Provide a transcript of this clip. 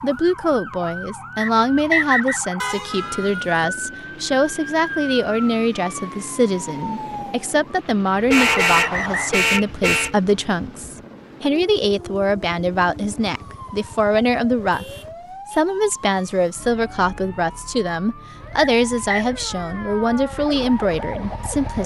The Blue Coat Boys, and long may they have the sense to keep to their dress, show us exactly the ordinary dress of the citizen, except that the modern knickerbocker has taken the place of the trunks. Henry VIII wore a band about his neck, the forerunner of the ruff. Some of his bands were of silver cloth with ruffs to them, others, as I have shown, were wonderfully embroidered, simplicity.